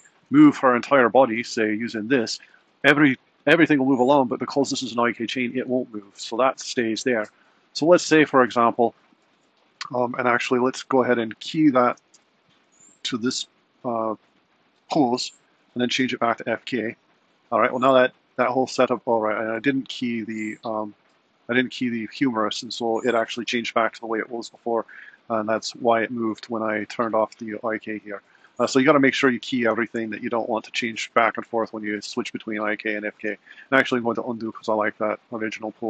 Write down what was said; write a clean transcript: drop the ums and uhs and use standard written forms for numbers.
move her entire body, say using this, everything will move along, but because this is an OK chain, it won't move. So that stays there. So let's say, for example, and actually let's go ahead and key that to this pose and then change it back to FK. All right, well now that whole setup, all right, and I didn't key the humerus, and so it actually changed back to the way it was before, and that's why it moved when I turned off the IK here. So you got to make sure you key everything that you don't want to change back and forth when you switch between IK and FK. And actually I'm going to undo because I like that original pose.